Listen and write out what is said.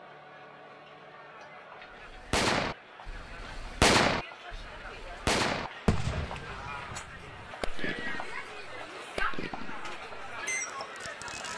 (no speech)